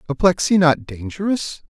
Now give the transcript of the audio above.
Aplexy not dangerous?